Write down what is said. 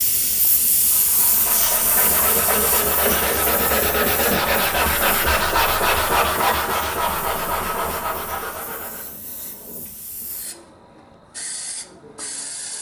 (no speech)